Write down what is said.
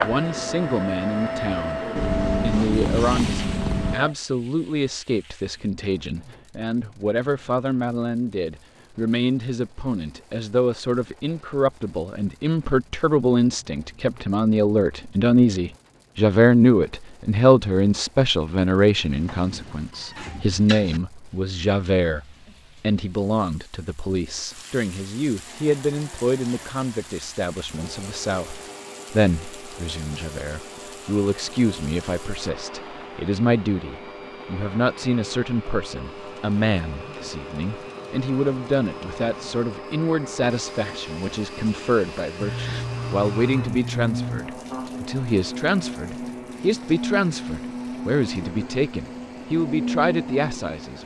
one single man in the town, in the arrondissement, absolutely escaped this contagion, and, whatever Father Madeleine did, remained his opponent, as though a sort of incorruptible and imperturbable instinct kept him on the alert and uneasy. Javert knew it, and held her in special veneration in consequence. His name was Javert, and he belonged to the police. During his youth, he had been employed in the convict establishments of the South. "Then," resumed Javert, "you will excuse me if I persist. It is my duty. You have not seen a certain person, a man, this evening." And he would have done it with that sort of inward satisfaction which is conferred by virtue, while waiting to be transferred. Until he is transferred, he is to be transferred. Where is he to be taken? He will be tried at the assizes,